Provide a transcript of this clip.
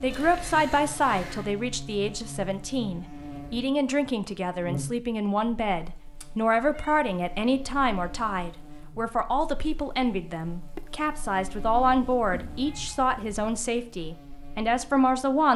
They grew up side by side till they reached the age of 17, eating and drinking together and sleeping in one bed, nor ever parting at any time or tide, wherefore all the people envied them. Capsized with all on board, each sought his own safety, and as for Marzawan,